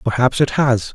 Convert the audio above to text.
Perhaps it has.